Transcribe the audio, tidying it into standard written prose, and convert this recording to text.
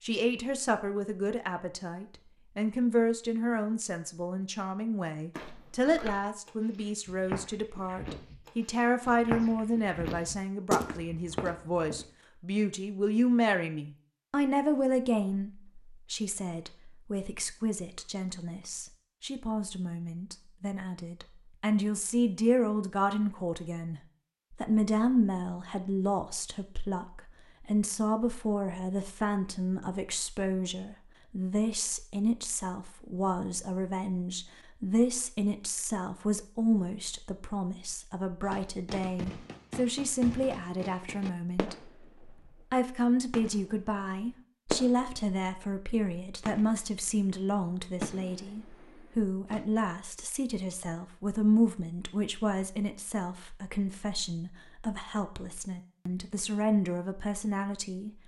She ate her supper with a good appetite, and conversed in her own sensible and charming way, till at last, when the beast rose to depart, he terrified her more than ever by saying abruptly in his gruff voice, "Beauty, will you marry me?" "I never will again," she said, with exquisite gentleness. She paused a moment, then added, "And you'll see dear old Gardencourt again." That Madame Mel had lost her pluck, and saw before her the phantom of exposure. This in itself was a revenge. This in itself was almost the promise of a brighter day. So she simply added after a moment, "I've come to bid you goodbye." She left her there for a period that must have seemed long to this lady, who at last seated herself with a movement which was in itself a confession of helplessness and the surrender of a personality